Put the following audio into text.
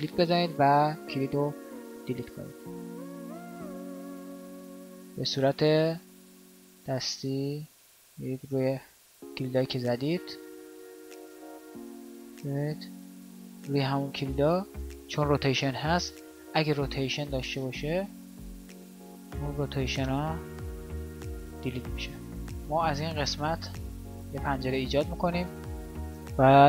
डिलिट पे जाएँ बाखिरी तो डिलिट کنید. به صورت دستی میرید روی کلیدایی که زدید، روی همون کلیدا چون روتیشن هست اگه روتیشن داشته باشه اون روتیشن ها دیلیت میشه. ما از این قسمت یه پنجره ایجاد میکنیم و